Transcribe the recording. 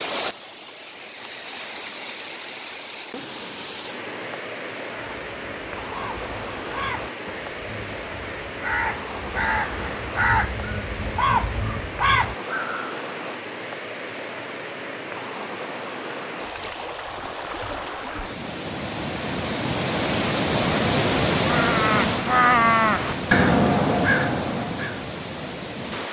(no speech)